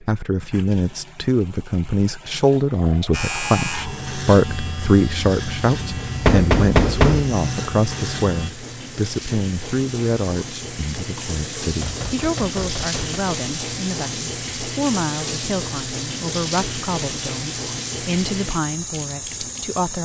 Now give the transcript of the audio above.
After a few minutes, 2 of the companies shouldered arms with a clash, barked 3 sharp shouts, and went swinging off across the square, disappearing through the red arch into the closed city. He drove over with Arthur Weldon in the buggy. 4 miles of hill climbing over rough cobblestones, into the pine forest, to Arthur